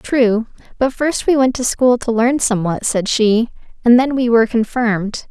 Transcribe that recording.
"True, but first we went to school to learn somewhat," said she, "and then we were confirmed.